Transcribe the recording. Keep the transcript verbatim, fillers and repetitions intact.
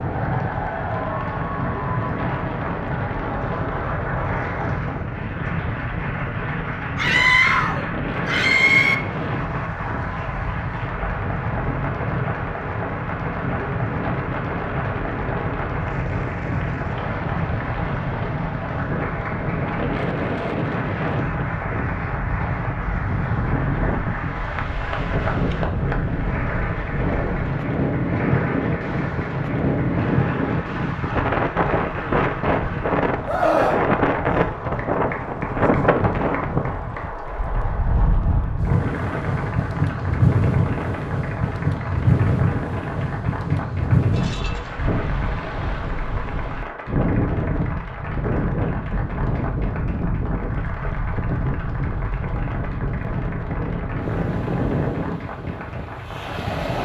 (no speech)